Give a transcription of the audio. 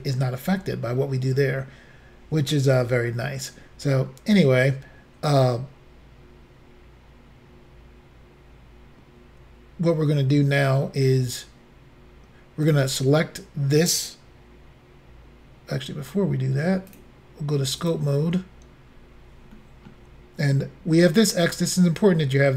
is not affected by what we do there, which is very nice. So anyway, what we're going to do now is we're going to select this. Actually, before we do that, we'll go to scope mode. And we have this X. This is important that you have